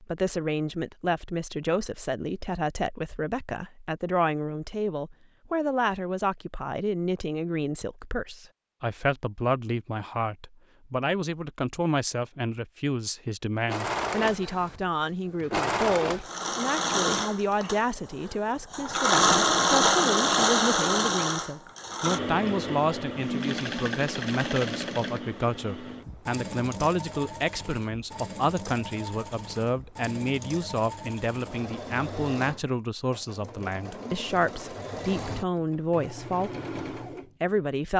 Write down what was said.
But this arrangement left Mr. Joseph Sedley tête-à-tête with Rebecca at the drawing-room table, where the latter was occupied in knitting a green silk purse. I felt the blood leave my heart, but I was able to control myself and refuse his demand. And as he talked on, he grew quite bold, and actually had the audacity to ask Miss Rebecca for whom she was knitting the green silk. No time was lost in introducing progressive methods of agriculture, and the climatological experiments of other countries were observed and made use of in developing the ample natural resources of the land. Miss Sharp's deep-toned voice faltered. Everybody felt